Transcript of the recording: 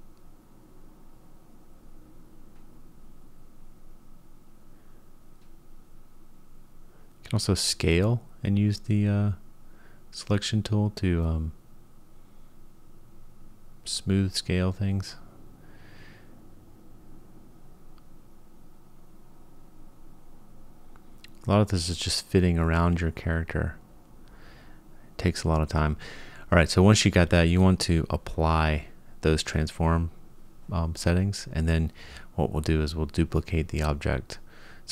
You can also scale and use the selection tool to smooth scale things. A lot of this is just fitting around your character. It takes a lot of time. All right, so once you got that, you want to apply those transform settings, and then what we'll do is we'll duplicate the object.